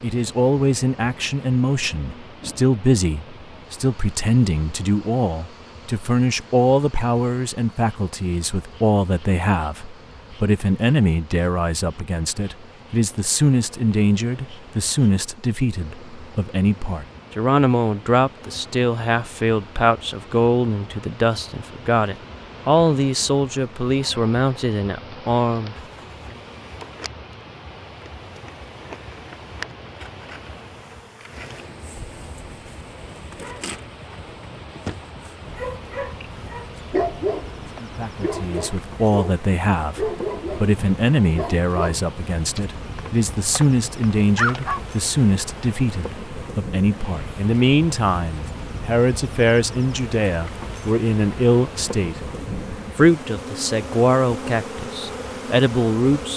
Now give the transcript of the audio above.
It is always in action and motion, still busy, still pretending to do all, to furnish all the powers and faculties with all that they have. But if an enemy dare rise up against it, it is the soonest endangered, the soonest defeated of any part. Geronimo dropped the still half-filled pouch of gold into the dust and forgot it. All these soldier police were mounted and armed. Faculties with all that they have. But if an enemy dare rise up against it, it is the soonest endangered, the soonest defeated of any part. In the meantime, Herod's affairs in Judea were in an ill state. Fruit of the saguaro cactus, edible roots